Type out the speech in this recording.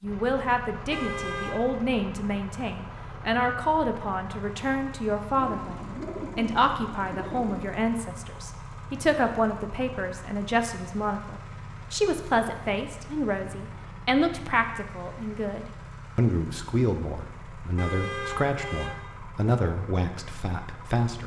You will have the dignity of the old name to maintain, and are called upon to return to your fatherland and occupy the home of your ancestors. He took up one of the papers and adjusted his monocle. She was pleasant-faced and rosy, and looked practical and good. One group squealed more, another scratched more, another waxed fat faster.